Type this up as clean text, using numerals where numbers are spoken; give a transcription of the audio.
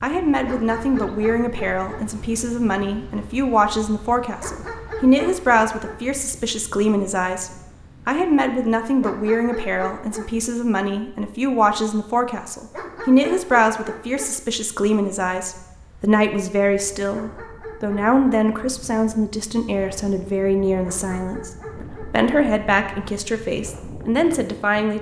I had met with nothing but wearing apparel and some pieces of money and a few watches in the forecastle. He knit his brows with a fierce, suspicious gleam in his eyes. I had met with nothing but wearing apparel and some pieces of money and a few watches in the forecastle. He knit his brows with a fierce, suspicious gleam in his eyes. The night was very still, though now and then crisp sounds in the distant air sounded very near in the silence. Bent her head back and kissed her face, and then said defyingly